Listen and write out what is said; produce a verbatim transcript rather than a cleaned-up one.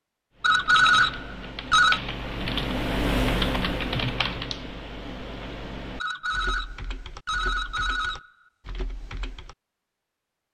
(no speech)